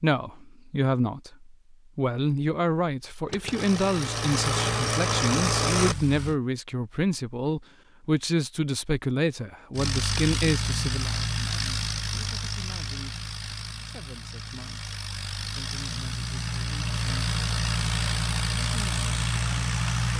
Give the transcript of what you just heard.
No, you have not. Well, you are right, for if you indulge in such reflections, you would never risk your principle, which is to the speculator what the skin is to civilized man. Imagine 7 such months.